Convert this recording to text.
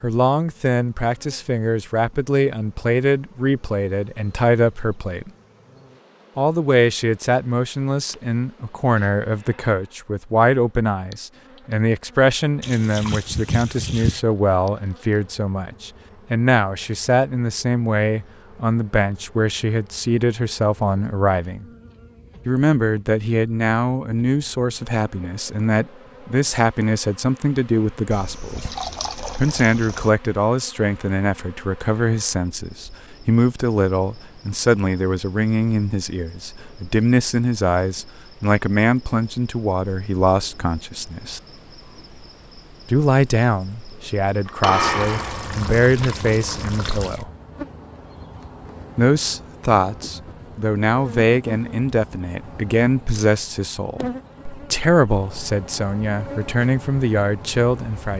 Her long, thin, practiced fingers rapidly unplaited, replaited, and tied up her plate. All the way she had sat motionless in a corner of the coach with wide-open eyes, and the expression in them which the Countess knew so well and feared so much. And now she sat in the same way on the bench where she had seated herself on arriving. He remembered that he had now a new source of happiness, and that this happiness had something to do with the Gospels. Prince Andrew collected all his strength in an effort to recover his senses. He moved a little, and suddenly there was a ringing in his ears, a dimness in his eyes, and like a man plunged into water, he lost consciousness. "Do lie down," she added crossly, and buried her face in the pillow. Those thoughts, though now vague and indefinite, again possessed his soul. "Terrible," said Sónya, returning from the yard chilled and frightened.